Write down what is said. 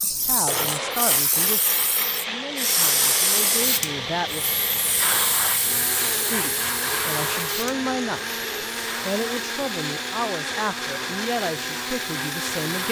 have in starting conditions many times, and they gave me that with duty, that I should burn my knife, that it would trouble me hours after, and yet I should quickly do the same again.